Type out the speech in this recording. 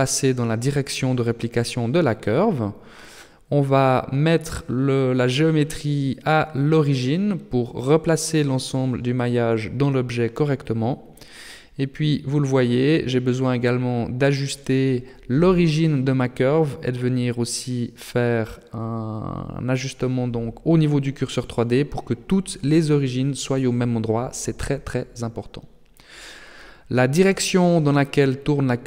passer dans la direction de réplication de la curve. On va mettre la géométrie à l'origine pour replacer l'ensemble du maillage dans l'objet correctement. Et puis, vous le voyez, j'ai besoin également d'ajuster l'origine de ma curve et de venir aussi faire un ajustement donc au niveau du curseur 3D pour que toutes les origines soient au même endroit. C'est très important. La direction dans laquelle tourne la